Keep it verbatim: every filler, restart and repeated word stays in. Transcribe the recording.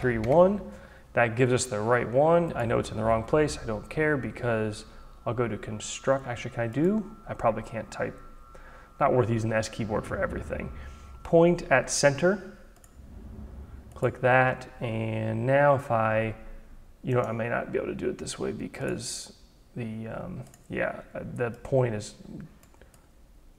three, one. That gives us the right one. I know it's in the wrong place. I don't care because I'll go to construct. Actually, can I do? I probably can't type. Not worth using the S keyboard for everything. Point at center. Click that. And now if I, you know, I may not be able to do it this way because the, um, yeah, the point is